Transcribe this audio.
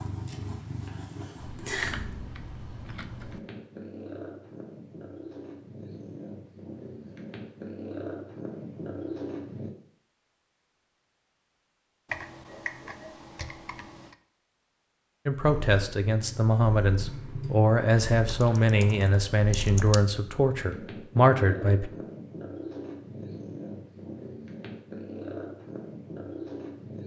In protest against the Mohammedans, or as have so many in a Spanish endurance of torture, martyred by